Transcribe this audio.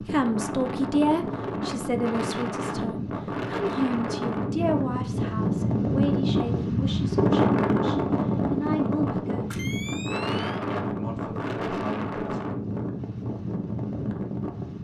"Come, Storky dear," she said in her sweetest tone, "come home to your dear wife's house in the wady shade of the bushes of Chimbush, and I will be good."